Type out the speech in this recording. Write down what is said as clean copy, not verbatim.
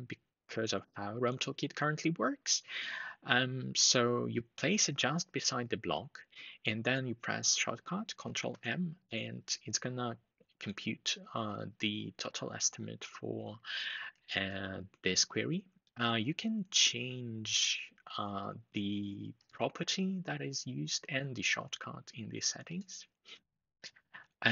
because of how Realm Toolkit currently works. So you place it just beside the block, and then you press shortcut Ctrl-M, and it's gonna compute the total estimate for this query. You can change the property that is used and the shortcut in the settings.